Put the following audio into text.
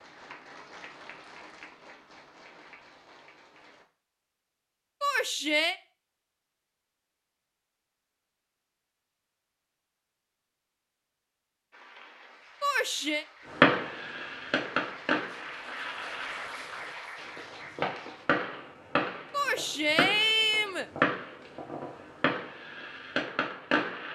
Shit. Oh shit. For shame.